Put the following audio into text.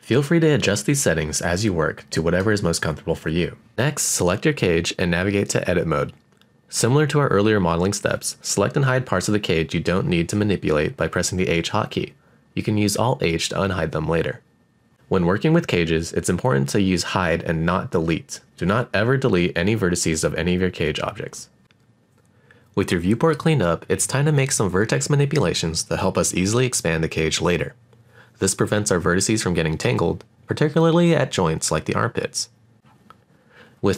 Feel free to adjust these settings as you work to whatever is most comfortable for you. Next, select your cage and navigate to Edit Mode. Similar to our earlier modeling steps, select and hide parts of the cage you don't need to manipulate by pressing the H hotkey. You can use Alt-H to unhide them later. When working with cages, it's important to use hide and not delete. Do not ever delete any vertices of any of your cage objects. With your viewport cleaned up, it's time to make some vertex manipulations that help us easily expand the cage later. This prevents our vertices from getting tangled, particularly at joints like the armpits. With